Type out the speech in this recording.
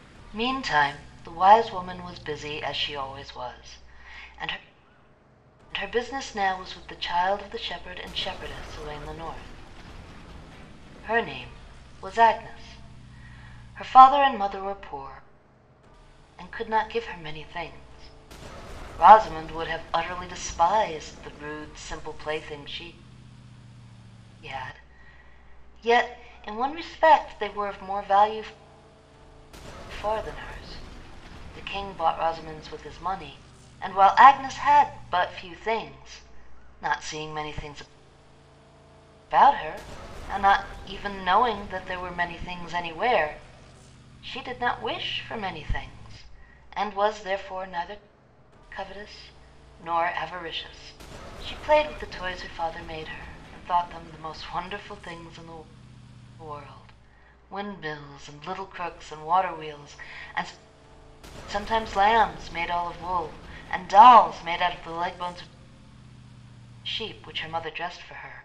Meantime, the wise woman was busy as she always was, and her business now was with the child of the shepherd and shepherdess away in the north. Her name was Agnes. Her father and mother were poor, and could not give her many things. Rosamond would have utterly despised the rude, simple playthings she had. Yet, in one respect, they were of more value far than hers. The king bought Rosamond's with his money, and while Agnes had but few things, not seeing many things about her, and not even knowing that there were many things anywhere, she did not wish for many things, and was therefore neither covetous nor avaricious. She played with the toys her father made her, and thought them the most wonderful things in the world. Windmills and little crooks and water wheels, and sometimes lambs made all of wool, and dolls made out of the leg bones of sheep which her mother dressed for her.